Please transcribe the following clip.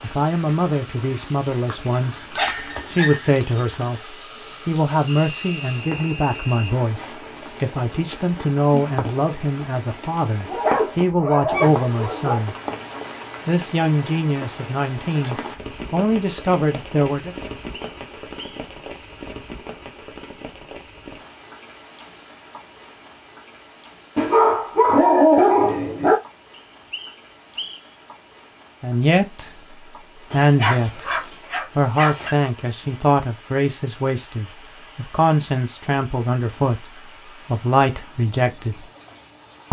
If I am a mother to these motherless ones, she would say to herself, He will have mercy and give me back my boy. If I teach them to know and love him as a father, he will watch over my son. This young genius of 19 only discovered there were And yet, her heart sank as she thought of graces wasted, of conscience trampled underfoot, of light rejected.